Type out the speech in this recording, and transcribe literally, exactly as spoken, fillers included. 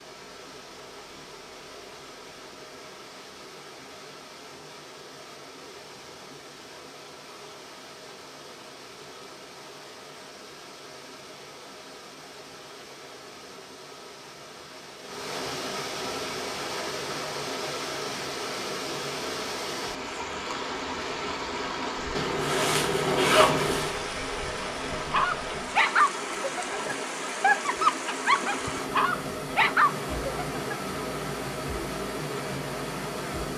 (no speech)